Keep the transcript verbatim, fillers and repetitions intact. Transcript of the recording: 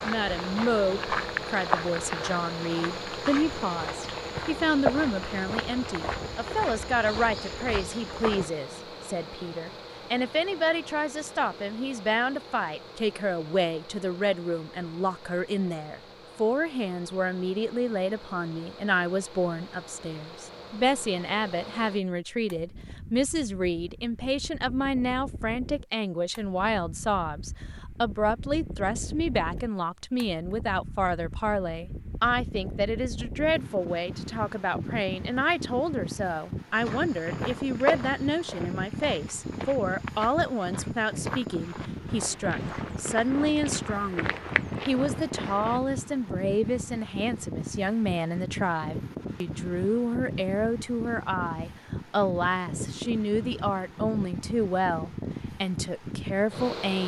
"Madam Mope!" cried the voice of John Reed. Then he paused. He found the room apparently empty. "A fellow's got a right to praise he pleases," said Peter. "And if anybody tries to stop him, he's bound to fight. Take her away to the Red Room and lock her in there." Four hands were immediately laid upon me, and I was borne upstairs. Bessie and Abbott having retreated, Missus Reed, impatient of my now frantic anguish and wild sobs, abruptly thrust me back and locked me in without farther parley. "I think that it is a dreadful way to talk about praying, and I told her so." I wondered if he read that notion in my face, for, all at once, without speaking, he struck, suddenly and strongly. He was the tallest and bravest and handsomest young man in the tribe. She drew her arrow to her eye. Alas, she knew the art only too well, and took careful aim.